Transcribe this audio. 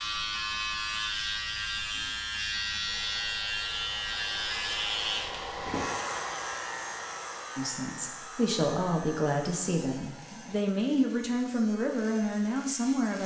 We shall all be glad to see them. They may have returned from the river and are now somewhere about